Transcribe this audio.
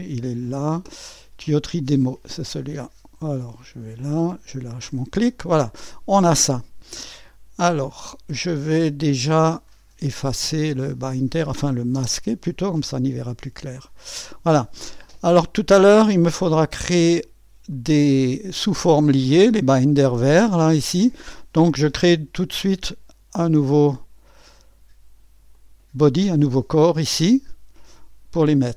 Il est là. Tuyauterie démo, c'est celui-là. Alors, je vais là, je lâche mon clic. Voilà, on a ça. Alors, je vais déjà effacer le binder, enfin le masquer plutôt, comme ça on y verra plus clair. Voilà. Alors, tout à l'heure, il me faudra créer des sous-formes liées, les binders verts, là, ici. Donc, je crée tout de suite un nouveau body, un nouveau corps ici, pour les mettre.